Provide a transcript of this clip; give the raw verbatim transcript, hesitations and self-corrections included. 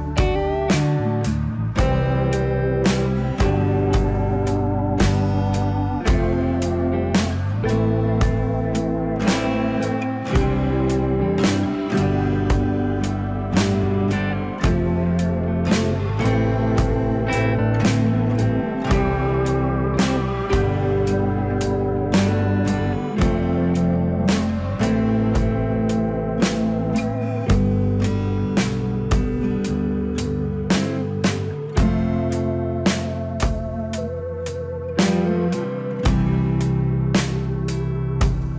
(no speech)